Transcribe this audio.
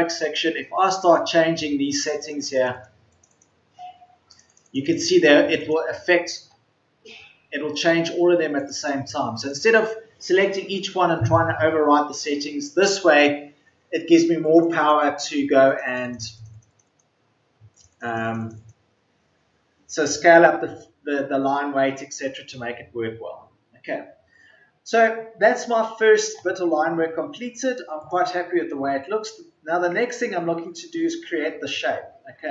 section, if I start changing these settings here, you can see there it will change all of them at the same time. So instead of selecting each one and trying to override the settings, this way it gives me more power to go and so scale up the line weight, etc., to make it work well. Okay, so that's my first bit of line work completed. I'm quite happy with the way it looks. Now the next thing I'm looking to do is create the shape. Okay.